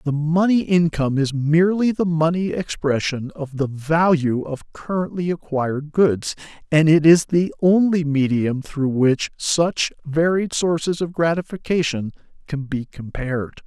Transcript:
The money income is merely the money expression of the value of currently acquired goods, and it is the only medium through which such varied sources of gratification can be compared.